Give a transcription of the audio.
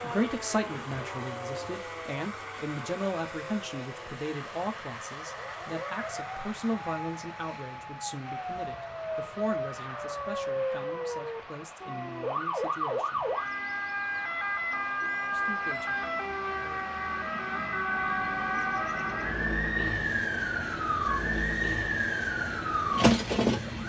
Great excitement naturally existed, and, in the general apprehension which pervaded all classes, that acts of personal violence and outrage would soon be committed, the foreign residents especially found themselves placed in an alarming situation.